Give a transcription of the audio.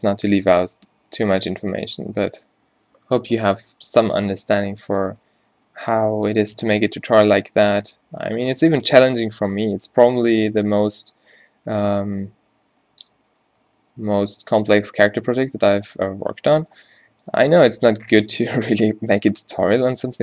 not to leave out too much information, but hope you have some understanding for how it is to make a tutorial like that. I mean, it's even challenging for me. It's probably the most complex character project that I've worked on. I know it's not good to really make a tutorial on something